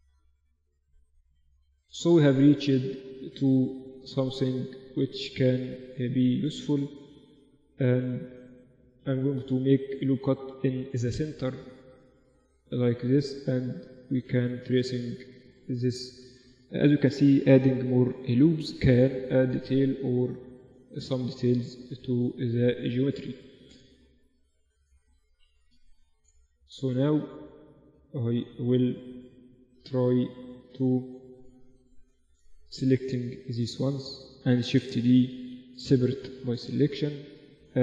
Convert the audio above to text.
So we have reached to something which can be useful, and I'm going to make a loop cut in the center like this, and we can tracing this. As you can see, adding more loops can add detail or some details to the geometry. So now I will try to selecting these ones and Shift D separate by selection.